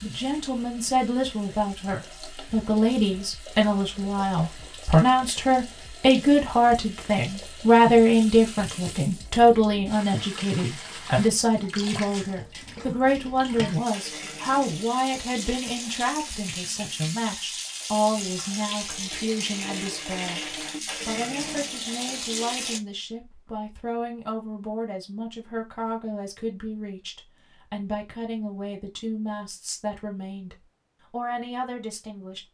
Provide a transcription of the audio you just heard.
The gentleman said little about her, but the ladies, in a little while, pronounced her a good-hearted thing, rather indifferent-looking, totally uneducated, and decidedly vulgar. The great wonder was how Wyatt had been entrapped into such a match. All was now confusion and despair, but an effort was made to lighten the ship by throwing overboard as much of her cargo as could be reached, and by cutting away the 2 masts that remained, or any other distinguished